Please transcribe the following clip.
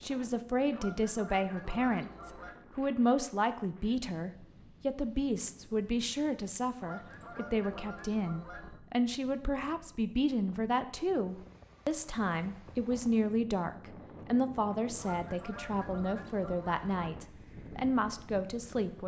She was afraid to disobey her parents, who would most likely beat her, yet the beasts would be sure to suffer if they were kept in, and she would perhaps be beaten for that too. This time it was nearly dark, and the father said they could travel no further that night, and must go to sleep